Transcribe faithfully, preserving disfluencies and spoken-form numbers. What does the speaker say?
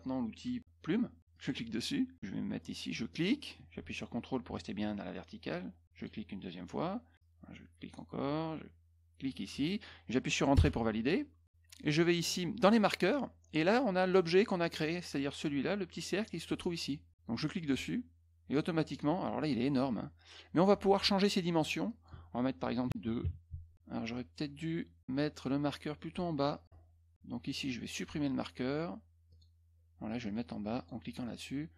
Maintenant l'outil plume, je clique dessus, je vais me mettre ici, je clique, j'appuie sur contrôle pour rester bien dans la verticale, je clique une deuxième fois, je clique encore, je clique ici, j'appuie sur entrée pour valider, et je vais ici dans les marqueurs, et là on a l'objet qu'on a créé, c'est-à-dire celui-là, le petit cercle qui se trouve ici. Donc je clique dessus, et automatiquement, alors là il est énorme, hein, mais on va pouvoir changer ses dimensions, on va mettre par exemple deux, alors j'aurais peut-être dû mettre le marqueur plutôt en bas, donc ici je vais supprimer le marqueur, voilà, je vais le mettre en bas en cliquant là-dessus,